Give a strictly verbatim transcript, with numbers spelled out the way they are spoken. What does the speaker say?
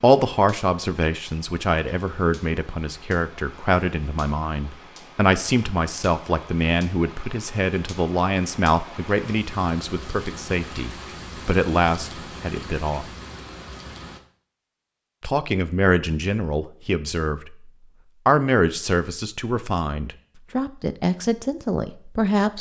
All the harsh observations which I had ever heard made upon his character crowded into my mind, and I seemed to myself like the man who had put his head into the lion's mouth a great many times with perfect safety, but at last had it bit off. Talking of marriage in general, he observed, "Our marriage service is too refined." Dropped it accidentally, perhaps,